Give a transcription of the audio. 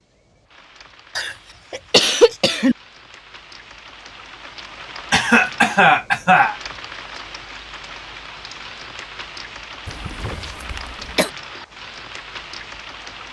(no speech)